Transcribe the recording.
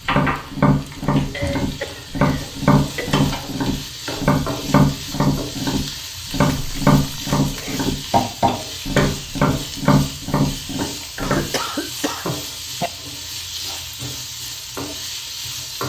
(no speech)